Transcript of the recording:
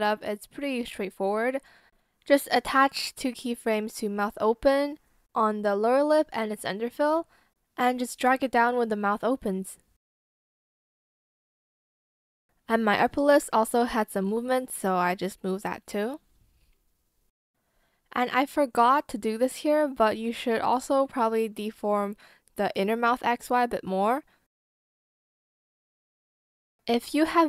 up, it's pretty straightforward. Just attach 2 keyframes to mouth open on the lower lip and its underfill, and just drag it down when the mouth opens. And my upper lips also had some movement, so I just moved that too. And I forgot to do this here, but you should also probably deform the inner mouth XY a bit more. If you have